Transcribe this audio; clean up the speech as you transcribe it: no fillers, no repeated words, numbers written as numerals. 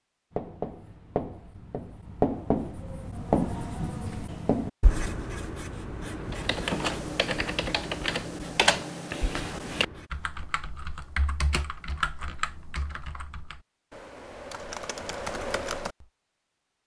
(no speech)